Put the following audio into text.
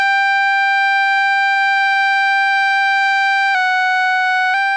(no speech)